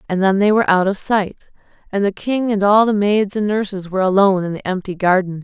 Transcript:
And then they were out of sight, and the king and all the maids and nurses were alone in the empty garden.